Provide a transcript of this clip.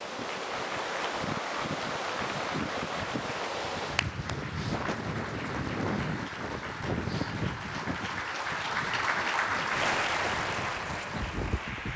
(no speech)